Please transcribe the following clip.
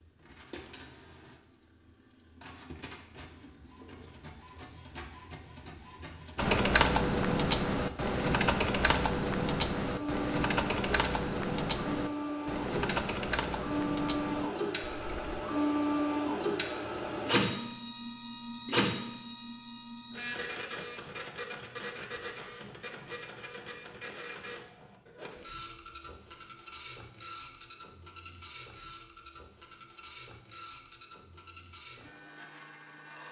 (no speech)